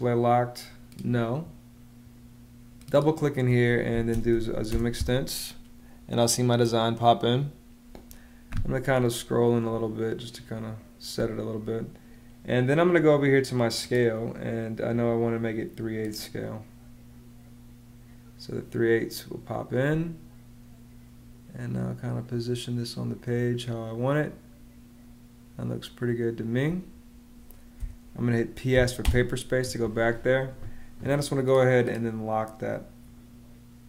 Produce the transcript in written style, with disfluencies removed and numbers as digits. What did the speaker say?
display locked, no. Double click in here and then do a zoom extents, and I'll see my design pop in. I'm going to kind of scroll in a little bit just to kind of set it a little bit. And then I'm going to go over here to my scale, and I know I want to make it 3/8 scale. So the 3/8 will pop in, and I'll kind of position this on the page how I want it. That looks pretty good to me. I'm going to hit PS for paper space to go back there, and I just want to go ahead and then lock that